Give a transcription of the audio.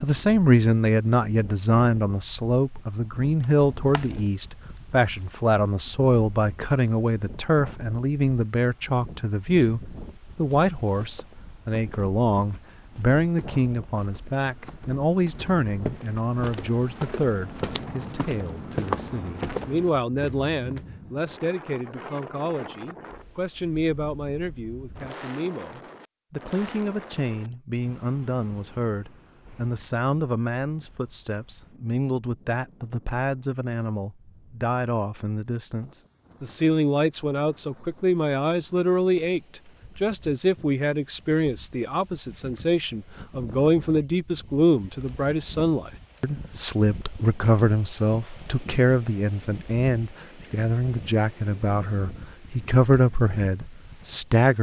For the same reason they had not yet designed on the slope of the green hill toward the east, fashioned flat on the soil by cutting away the turf and leaving the bare chalk to the view, the white horse, an acre long, bearing the king upon his back, and always turning, in honor of George III, his tail to the city. Meanwhile, Ned Land, less dedicated to conchology, questioned me about my interview with Captain Nemo. The clinking of a chain being undone was heard, and the sound of a man's footsteps, mingled with that of the pads of an animal, died off in the distance. The ceiling lights went out so quickly my eyes literally ached, just as if we had experienced the opposite sensation of going from the deepest gloom to the brightest sunlight. Slipped, recovered himself, took care of the infant, and, gathering the jacket about her, he covered up her head, staggered